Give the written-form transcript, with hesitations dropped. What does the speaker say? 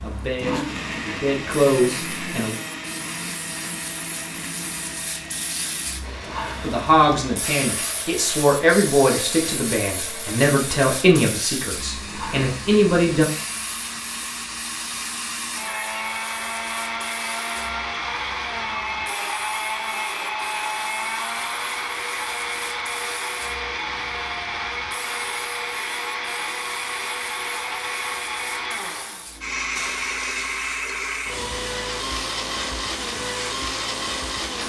a veil, bedclothes, and with the hogs and the tanner. It swore every boy to stick to the band and never tell any of the secrets. And if anybody done...